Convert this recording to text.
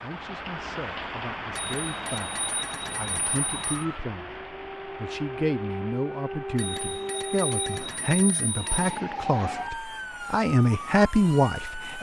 Anxious myself about this very fact, I attempted to reply, but she gave me no opportunity. Skeleton hangs in the Packard closet. I am a happy wife